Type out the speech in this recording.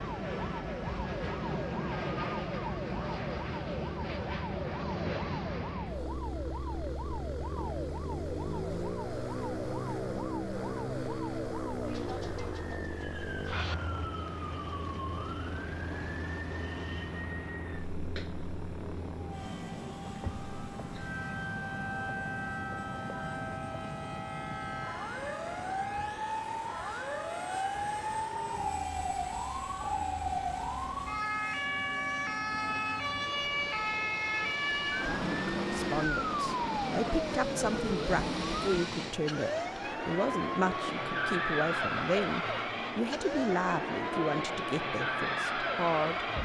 I picked up something bright before you could turn back. There wasn't much you could keep away from then. You had to be lively if you wanted to get there first. Hard,